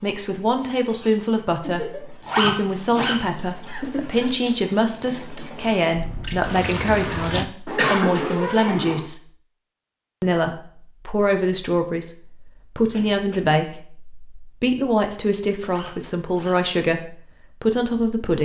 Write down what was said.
Mix with 1 tablespoonful of butter, season with salt and pepper, a pinch each of mustard, cayenne, nutmeg and curry powder, and moisten with lemon juice. Vanilla. Pour over the strawberries. Put in the oven to bake. Beat the whites to a stiff froth with some pulverised sugar. Put on top of the pudding.